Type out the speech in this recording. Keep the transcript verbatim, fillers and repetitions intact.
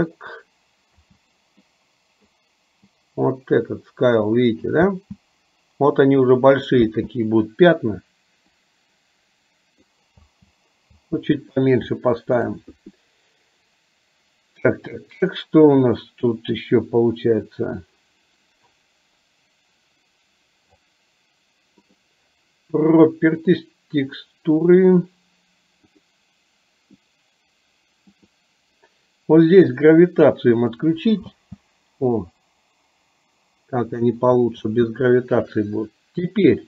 Так. Вот этот скайл, видите, да? Вот они уже большие такие будут пятна. Ну, чуть поменьше поставим. Так, так, так, что у нас тут еще получается? Properties, текстуры. Вот здесь гравитацию им отключить. О, как они получше без гравитации будут. Теперь